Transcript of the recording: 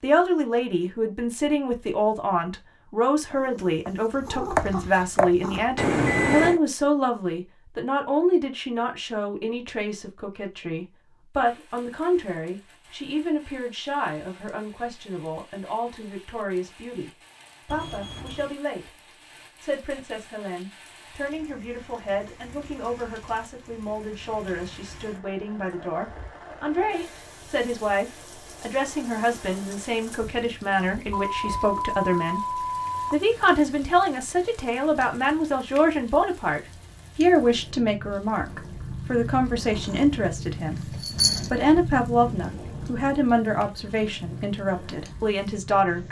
The elderly lady, who had been sitting with the old aunt, rose hurriedly and overtook Prince Vasily in the anteroom. Helene was so lovely that not only did she not show any trace of coquetry, but, on the contrary, she even appeared shy of her unquestionable and all too victorious beauty. "Papa, we shall be late," said Princess Helene, turning her beautiful head and looking over her classically molded shoulder as she stood waiting by the door. "Andrei," said his wife, addressing her husband in the same coquettish manner in which she spoke to other men. "The Vicomte has been telling us such a tale about Mademoiselle Georges and Bonaparte." Pierre wished to make a remark, for the conversation interested him, but Anna Pavlovna, who had him under observation, interrupted. And his daughter